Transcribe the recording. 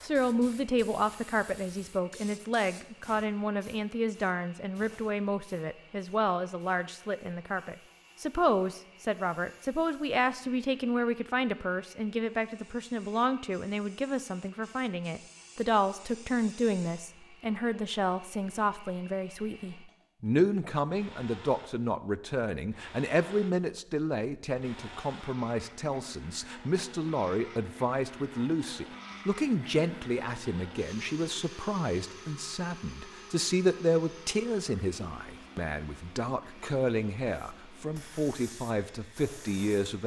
Cyril moved the table off the carpet as he spoke, and its leg caught in one of Anthea's darns and ripped away most of it, as well as a large slit in the carpet. "Suppose," said Robert, "suppose we asked to be taken where we could find a purse, and give it back to the person it belonged to, and they would give us something for finding it." The dolls took turns doing this, and heard the shell sing softly and very sweetly. Noon coming and the doctor not returning, and every minute's delay tending to compromise Tellson's, Mr. Lorry advised with Lucy. Looking gently at him again, she was surprised and saddened to see that there were tears in his eye. Man with dark curling hair, from 45 to 50 years of